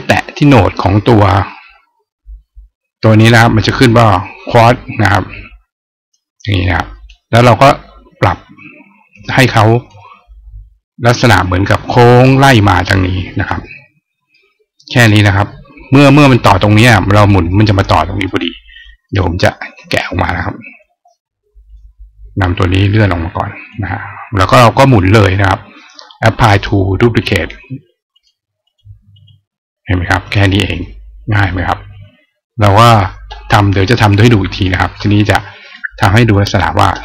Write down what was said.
แตะที่โหนดของตัวนี้นะครับมันจะขึ้นว่าควอดนะครับอย่างนี้นะครับแล้วเราก็ปรับให้เขาลักษณะเหมือนกับโค้งไล่มาทางนี้นะครับแค่นี้นะครับเมื่อมันต่อตรงนี้เราหมุนมันจะมาต่อตรงนี้พอดีเดี๋ยวผมจะแกะออกมานะครับนำตัวนี้เลื่อนออกมาก่อนนะฮะแล้วก็เราก็หมุนเลยนะครับ apply to duplicate เห็นไหมครับแค่นี้เองง่ายไหมครับเราว่าเดี๋ยวจะทำให้ดูอีกทีนะครับทีนี้จะทำให้ดูลักษณะว่า